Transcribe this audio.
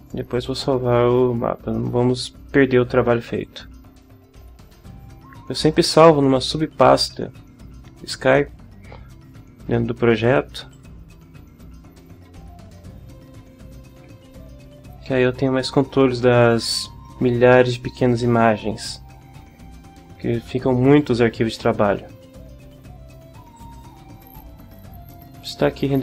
Depois vou salvar o mapa, não vamos perder o trabalho feito. Eu sempre salvo numa subpasta Sky dentro do projeto, que aí eu tenho mais controles das milhares de pequenas imagens, que ficam muitos arquivos de trabalho. Está aqui